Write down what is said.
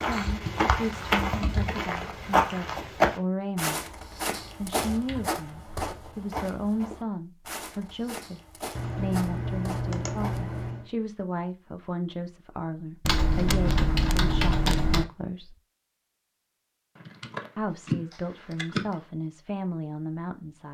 quickly straightened up again Mr. Oraimo, and she knew him. He was her own son, her Joseph, named after his dear father. She was the wife of one Joseph Arler, a Jaeger and shoplifter smugglers. A house he has built for himself and his family on the mountainside.